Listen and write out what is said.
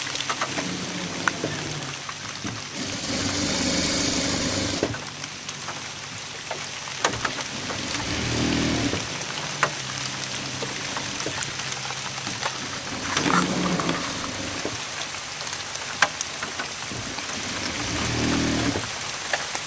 (no speech)